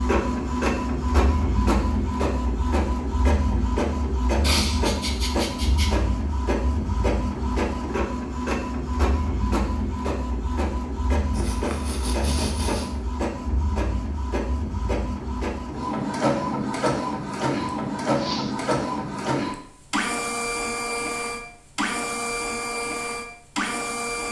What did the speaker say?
(no speech)